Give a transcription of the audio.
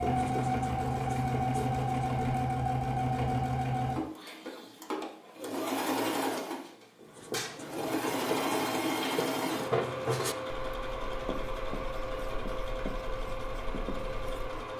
(no speech)